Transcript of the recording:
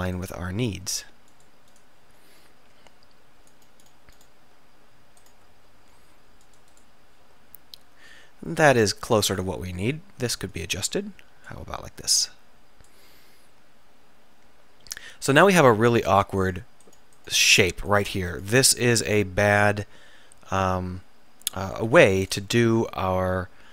line with our needs. That is closer to what we need. This could be adjusted. How about like this? So now we have a really awkward shape right here. This is a bad way to do our